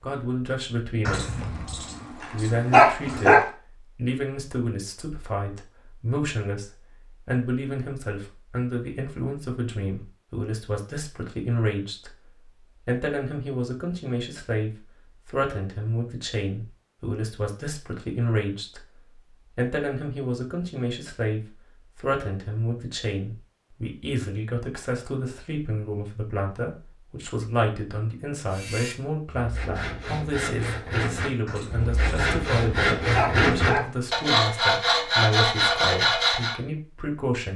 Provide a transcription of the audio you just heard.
God wouldn't judge between us. We then retreated, leaving Mr. Willis stupefied, motionless, and believing himself under the influence of a dream. Willis was desperately enraged, and telling him he was a contumacious slave, threatened him with the chain. Willis was desperately enraged, and telling him he was a contumacious slave, threatened him with the chain. We easily got access to the sleeping room of the planter, which was lighted on the inside by a small glass lamp. All this is assailable and as justifiable as the action of the schoolmaster, now with his child, taking any precaution